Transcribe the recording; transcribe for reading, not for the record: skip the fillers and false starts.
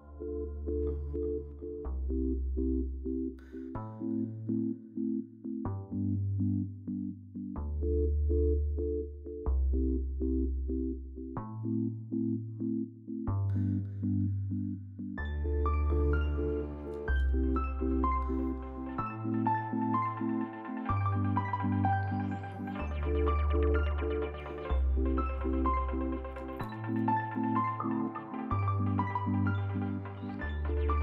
(no speech)